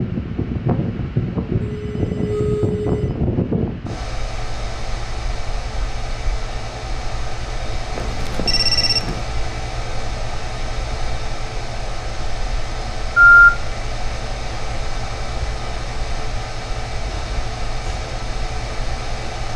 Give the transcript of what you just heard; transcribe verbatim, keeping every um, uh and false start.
(no speech)